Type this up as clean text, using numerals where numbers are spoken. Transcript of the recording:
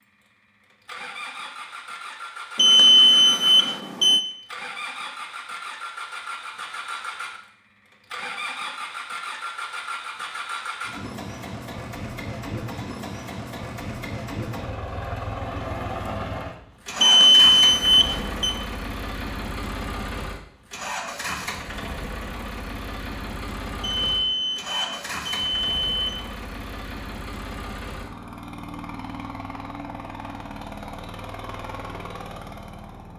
(no speech)